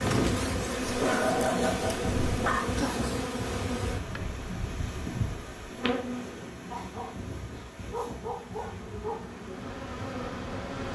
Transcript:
(no speech)